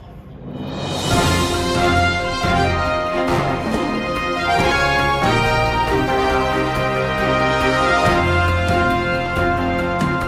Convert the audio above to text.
(no speech)